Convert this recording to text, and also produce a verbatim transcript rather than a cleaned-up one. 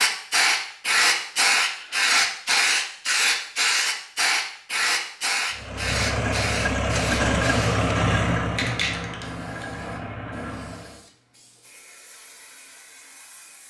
(no speech)